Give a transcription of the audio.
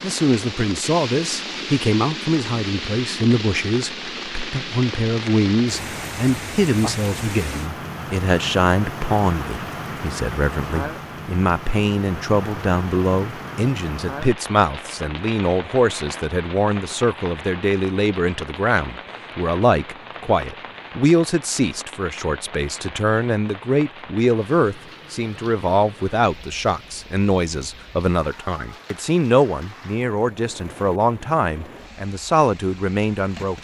As soon as the prince saw this, he came out from his hiding place in the bushes, picked up one pair of wings, and hid himself again. "It has shined upon me," he said reverently. "In my pain and trouble down below." Engines at pits' mouths and lean old horses that had worn the circle of their daily labor into the ground were alike quiet. Wheels had ceased for a short space to turn, and the great wheel of earth seemed to revolve without the shocks and noises of another time. It seemed no one, near or distant, for a long time, and the solitude remained unbroken.